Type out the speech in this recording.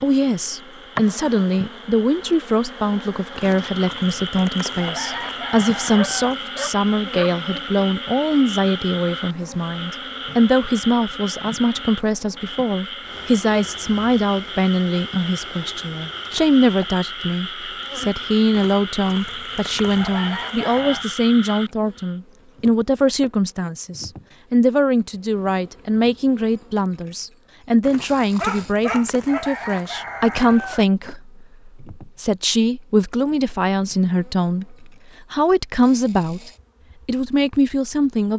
Oh yes, and suddenly the wintry frost-bound look of care had left Mr. Thornton's face, as if some soft summer gale had blown all anxiety away from his mind. And though his mouth was as much compressed as before, his eyes smiled out benignly on his questioner. "Shame never touched me," said he in a low tone, but she went on. "Be always the same John Thornton, in whatever circumstances, endeavouring to do right and making great blunders, and then trying to be brave and setting to afresh." "I can't think," said she, with gloomy defiance in her tone, "how it comes about. It would make me feel something